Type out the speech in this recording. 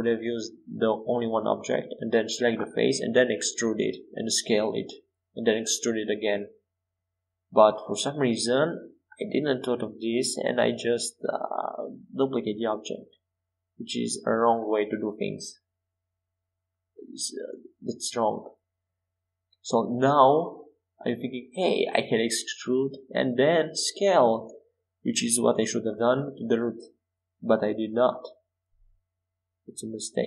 would have used the only one object, and then select the face and then extrude it and scale it and then extrude it again. But for some reason I didn't thought of this, and I just duplicate the object, which is a wrong way to do things. It's wrong. So now I'm thinking, hey, I can extrude and then scale, which is what I should have done to the root, but I did not. It's a mistake.